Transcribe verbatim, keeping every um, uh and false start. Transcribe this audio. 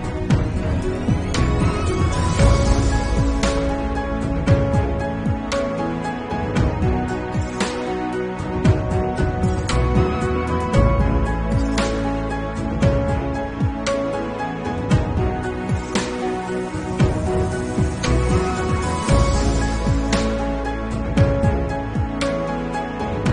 (no speech)